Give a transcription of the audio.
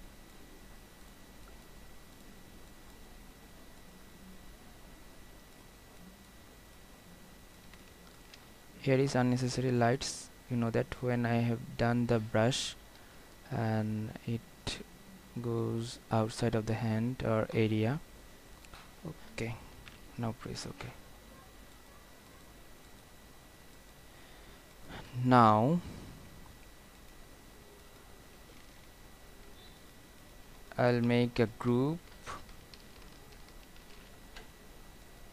Here is unnecessary lights. You know that when I have done the brush and it goes outside of the hand or area. Okay, now press OK. Now I'll make a group